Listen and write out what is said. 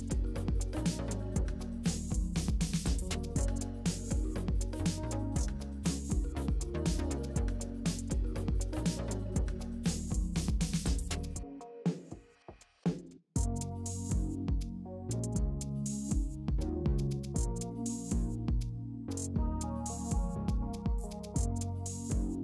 (no speech)